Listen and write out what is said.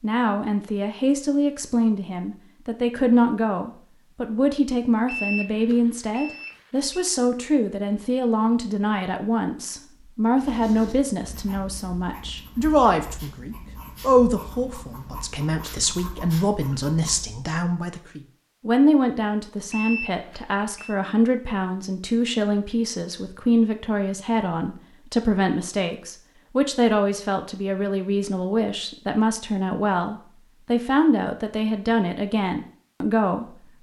Now Anthea hastily explained to him that they could not go, but would he take Martha and the baby instead? This was so true that Anthea longed to deny it at once. Martha had no business to know so much. Derived from Greek. Oh, the hawthorn buds came out this week, and robins are nesting down by the creek. When they went down to the sand pit to ask for 100 pounds in 2-shilling pieces with Queen Victoria's head on, to prevent mistakes, which they'd always felt to be a really reasonable wish that must turn out well, they found out that they had done it again. Go.